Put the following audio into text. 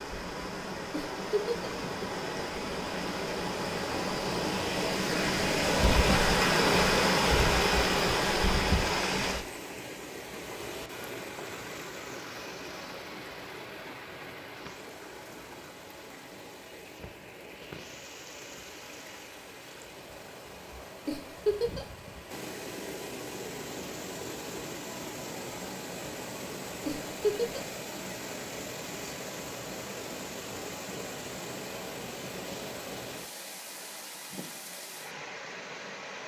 (no speech)